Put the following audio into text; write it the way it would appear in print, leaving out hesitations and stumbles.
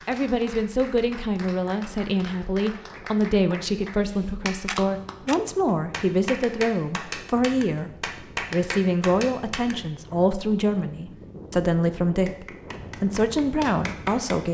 Everybody's been so good and kind, Marilla, said Anne happily, on the day when she could first limp across the floor. Once more, he visited Rome for a year, receiving royal attentions all through Germany, suddenly from Dick. And Sergeant Brown also gave